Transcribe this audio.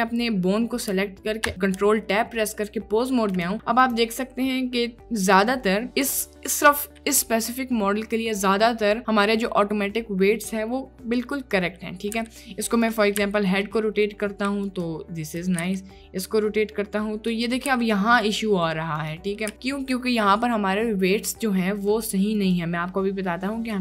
अपने बोन को सेलेक्ट करके कंट्रोल टैब प्रेस करके पोज मोड में आऊं। अब आप देख सकते हैं कि ज्यादातर सिर्फ इस स्पेसिफिक मॉडल के लिए ज्यादातर हमारे जो ऑटोमेटिक वेट्स हैं वो बिल्कुल करेक्ट हैं। ठीक है, इसको मैं फॉर एग्जांपल हेड को रोटेट करता हूं तो दिस इज नाइस, इसको रोटेट करता हूं तो ये देखिए अब यहाँ इश्यू आ रहा है। ठीक है, क्योंकि यहाँ पर हमारे वेट्स जो हैं वो सही नहीं है। मैं आपको अभी बताता हूँ कि